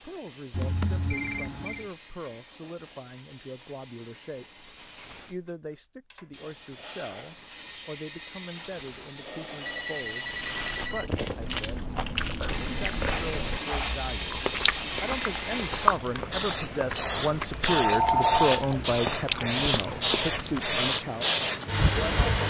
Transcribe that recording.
Pearls result simply from mother-of-pearl solidifying into a globular shape. Either they stick to the oyster's shell, or they become embedded in the pupa's fold. But, I said, maybe that's the pearl's great value. I don't think any sovereign ever possessed one superior to the pearl owned by Captain Nemo, pixie on a couch.